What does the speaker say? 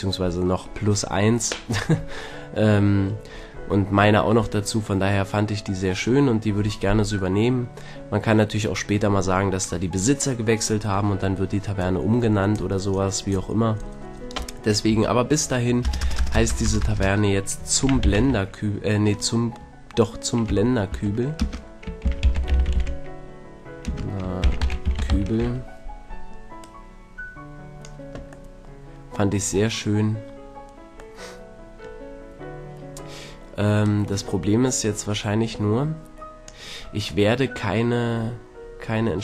beziehungsweise noch +1 und meine auch noch dazu, von daher fand ich die sehr schön und die würde ich gerne so übernehmen. Man kann natürlich auch später mal sagen, dass da die Besitzer gewechselt haben und dann wird die Taverne umgenannt oder sowas, wie auch immer. Deswegen, aber bis dahin heißt diese Taverne jetzt zum Blenderkübel, zum Blenderkübel. Kübel. Fand ich sehr schön. Das Problem ist jetzt wahrscheinlich nur, ich werde keine